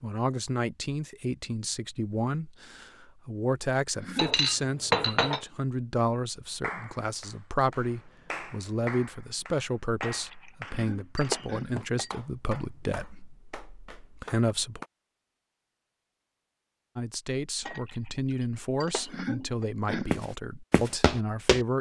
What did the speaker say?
On August 19th, 1861, a war tax of 50 cents on each $100 of certain classes of property was levied for the special purpose of paying the principal and interest of the public debt and of support. The United States were continued in force until they might be altered in our favor.